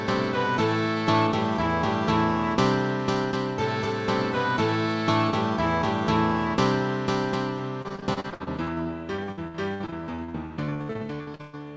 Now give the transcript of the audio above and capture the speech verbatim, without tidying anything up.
(no speech)